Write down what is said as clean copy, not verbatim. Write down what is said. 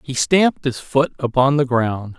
He stamped his foot upon the ground.